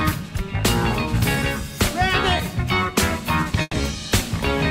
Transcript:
(no speech)